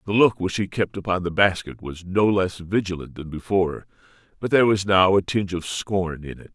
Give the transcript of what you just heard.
The look which he kept upon the basket was no less vigilant than before, but there was now a tinge of scorn in it.